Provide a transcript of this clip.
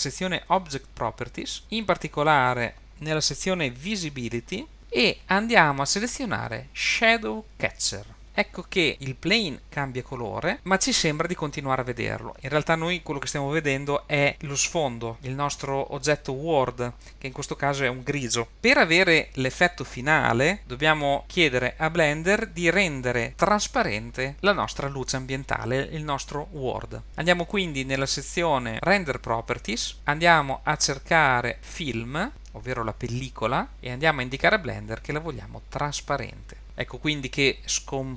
sezione Object Properties, in particolare nella sezione Visibility, e andiamo a selezionare Shadow Catcher. Ecco che il plane cambia colore, ma ci sembra di continuare a vederlo. In realtà noi quello che stiamo vedendo è lo sfondo, il nostro oggetto World, che in questo caso è un grigio. Per avere l'effetto finale dobbiamo chiedere a Blender di rendere trasparente la nostra luce ambientale, il nostro World. Andiamo quindi nella sezione Render Properties, andiamo a cercare Film, ovvero la pellicola, e andiamo a indicare a Blender che la vogliamo trasparente. Ecco quindi che scompare